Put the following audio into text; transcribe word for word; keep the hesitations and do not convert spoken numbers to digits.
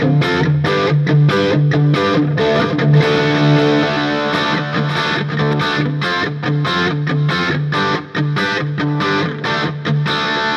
(no speech)